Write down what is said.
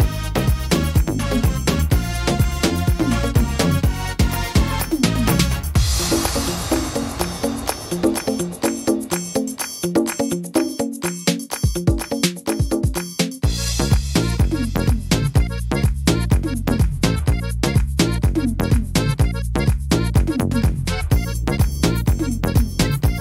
(no speech)